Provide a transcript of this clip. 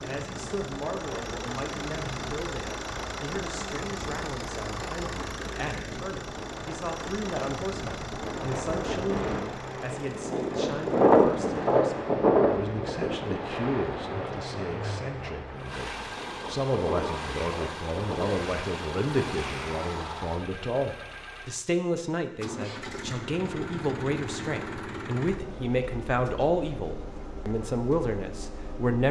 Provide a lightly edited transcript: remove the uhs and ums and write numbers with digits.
As he stood marveling at the mighty net building, he heard a strange rattling sound behind him, and, turning, he saw 3 men on horseback, and the sun shone on them, as he had seen it shine from the first horseman. It was an exceptionally curious, not to say eccentric vision. Some of the letters were oddly formed, but other letters were indicated rather than formed at all. The stainless knight, they said, shall gain from evil greater strength, and with he may confound all evil, in some wilderness, where never